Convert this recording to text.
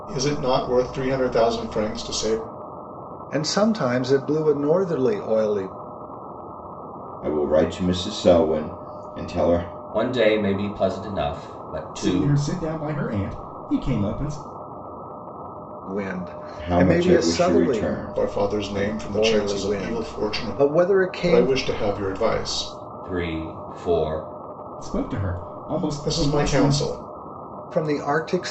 Is it not worth 300,000 francs to save? And sometimes it blew a northerly oily. I will write to Mrs. Selwyn and tell her. One day may be pleasant enough, but two... Sit down by her aunt. He came up and... Wind. How and much maybe a southerly. My father's name from the chances of evil fortune. But whether it came... But I wish to have your advice. 3, 4... Spoke to her. Almost... This is my counsel. From the Arctic